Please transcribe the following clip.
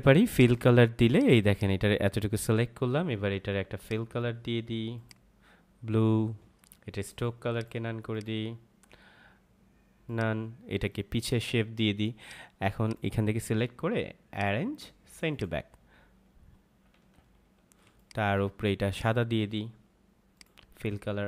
পারি fill colour দিলে এই দেখেন এটার এতটুকু সিলেক্ট করলাম এবার এটার একটা ফিল কালার দিয়ে দিই ব্লু এটা স্ট্রোক কালারকে নান করে দিই নান এটাকে পিছে শেপ দিয়ে দিই এখন এখান থেকে সিলেক্ট করে অ্যারেঞ্জ সেন্ড টু ব্যাক তার উপরে এটা সাদা দিয়ে দিই ফিল কালার